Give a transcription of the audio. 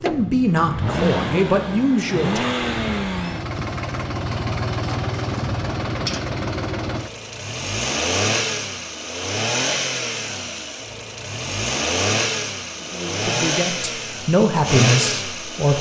Then be not coy, but use your tongue. No happiness